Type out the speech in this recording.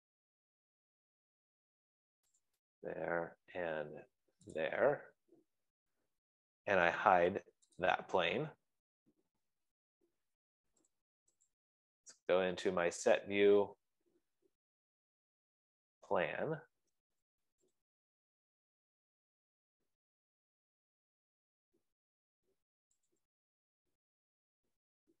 there, and there. And I hide that plane. Let's go into my set view plan.